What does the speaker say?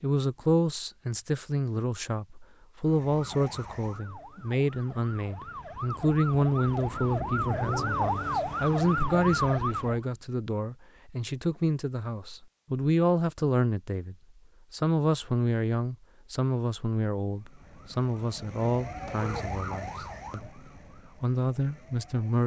It was a close and stifling little shop, full of all sorts of clothing, made and unmade, including one window full of beaver hats and bonnets. I was in Pagadi's arms before I got to the door, and she took me into the house. Would we all have to learn it, David? Some of us when we are young, some of us when we are old, some of us at all times of our lives. On the other, Mr.